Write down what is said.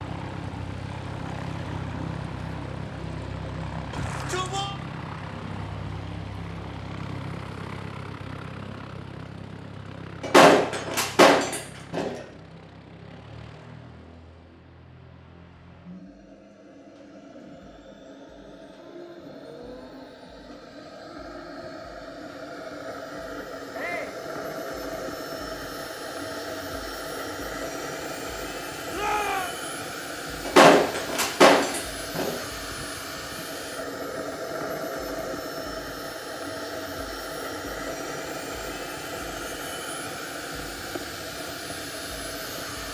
(no speech)